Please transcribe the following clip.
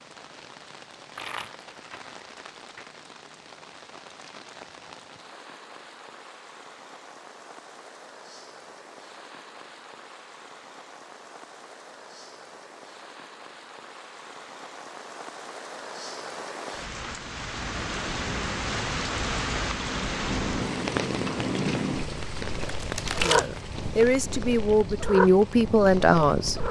There is to be war between your people and ours.